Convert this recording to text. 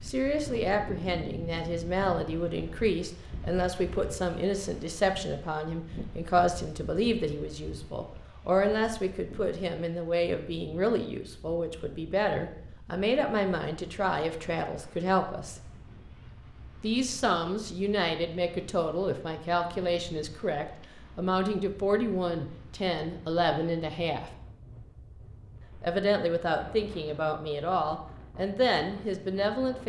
Seriously apprehending that his malady would increase unless we put some innocent deception upon him and caused him to believe that he was useful, or unless we could put him in the way of being really useful, which would be better, I made up my mind to try if Traddles could help us. These sums, united, make a total, if my calculation is correct, amounting to 41, 10, 11 1/2. Evidently without thinking about me at all, and then his benevolent